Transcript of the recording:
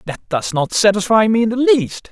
That does not satisfy me in the least.